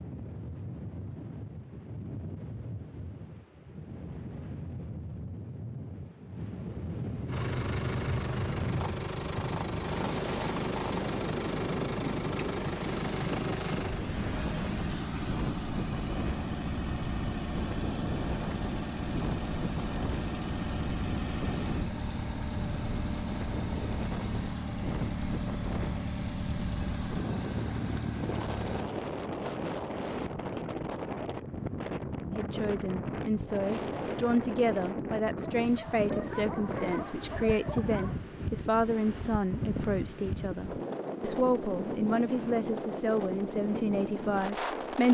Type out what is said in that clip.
Chosen, and so, drawn together by that strange fate of circumstance which creates events, the father and son approached each other. Walpole, in one of his letters to Selwyn in 1785, mentions